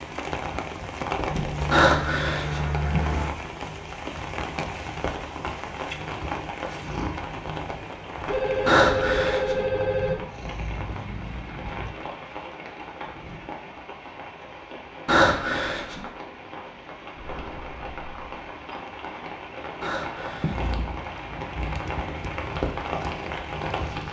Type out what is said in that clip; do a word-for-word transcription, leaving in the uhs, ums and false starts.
(no speech)